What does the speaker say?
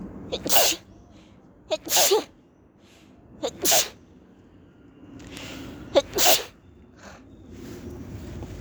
(no speech)